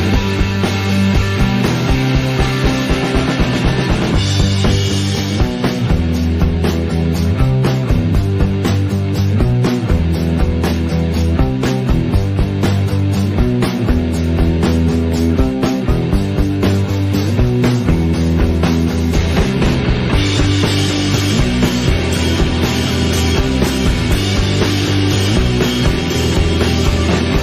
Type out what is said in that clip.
(no speech)